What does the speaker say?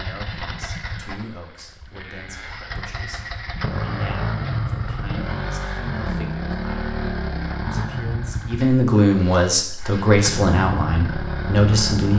narrow paths between the oaks were dense bushes, and now, from behind these, a female figure glided, whose appearance, even in the gloom, was, though graceful in outline, noticeably